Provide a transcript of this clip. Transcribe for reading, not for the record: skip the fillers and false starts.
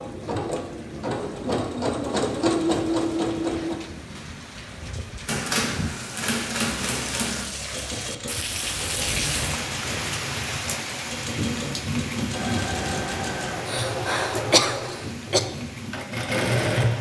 (no speech)